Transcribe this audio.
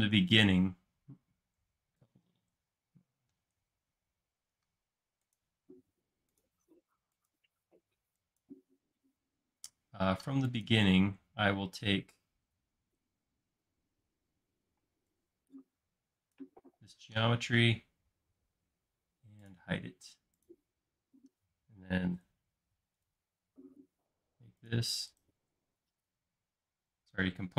the beginning. From the beginning, I will take this geometry and hide it. And then take this. It's already composed.